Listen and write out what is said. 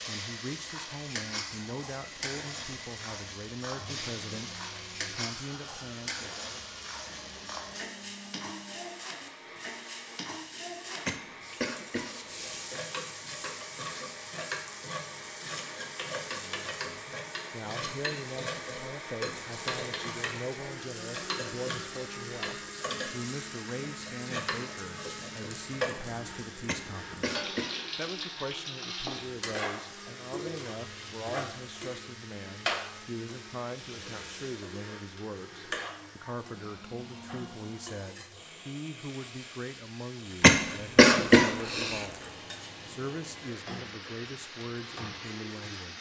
When he reached his homeland, he no doubt told his people how the great American president championed a plan to abolish Now, here in the United States Department of Faith, I found that you live noble and generous and bore misfortune well. Through Mr. Ray Stanley Baker, I received a pass to the peace conference. That was the question that repeatedly arose, and oddly enough, for all his mistrust of the man, he was inclined to account shrewdly many of his words. The carpenter told the truth when he said, "He who would be great among you, let him be lowest of all." Service is one of the greatest words in human language.